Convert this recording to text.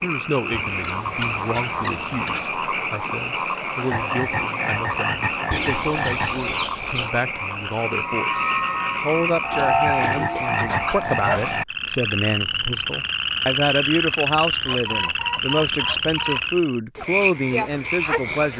"There is no ignominy in being wrongfully accused," I said. "The word 'guilty' I must own, before Thorndyke's words came back to me with all their force." "Hold up your hands and be quick about it," said the man with the pistol. "I've had a beautiful house to live in, the most expensive food, clothing, and physical pleasure